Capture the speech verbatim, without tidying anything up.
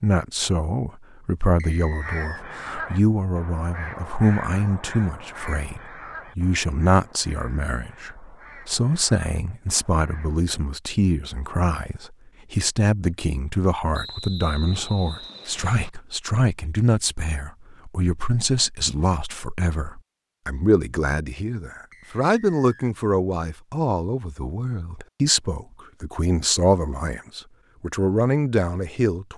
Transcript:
"Not so," replied the Yellow Dwarf. "You are a rival of whom I am too much afraid. You shall not see our marriage." So saying, in spite of Bellisimo's tears and cries, he stabbed the king to the heart with a diamond sword. "Strike, strike, and do not spare, or your princess is lost forever." "I'm really glad to hear that, for I've been looking for a wife all over the world." He spoke. The queen saw the lions, which were running down a hill